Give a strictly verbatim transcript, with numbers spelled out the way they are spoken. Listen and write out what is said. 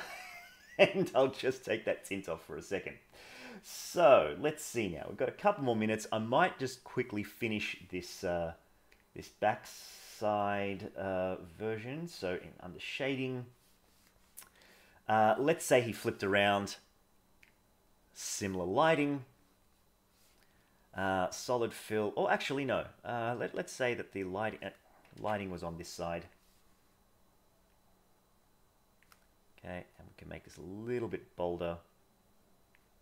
And I'll just take that tint off for a second. So let's see now. We've got a couple more minutes. I might just quickly finish this uh, this backside uh, version. So in under shading, uh, let's say he flipped around. Similar lighting, uh, solid fill. Or actually no. Uh, let let's say that the lighting uh, lighting was on this side. Okay, and we can make this a little bit bolder.